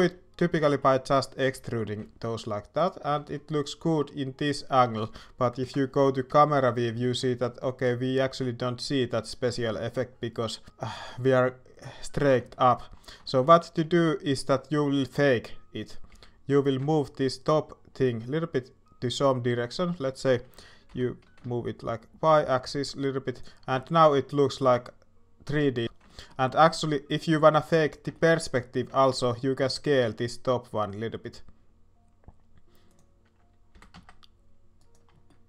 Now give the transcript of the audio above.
it typically by just extruding those like that, and it looks good in this angle. But if you go to camera view, you see that okay, we actually don't see that special effect because we are straight up. So what to do is that you will fake it. You will move this top thing a little bit to some direction. Let's say you move it like y-axis a little bit, and now it looks like 3D. And actually, if you wanna fake the perspective also, you can scale this top one a little bit.